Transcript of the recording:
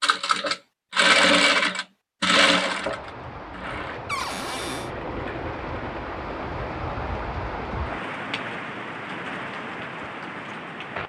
(no speech)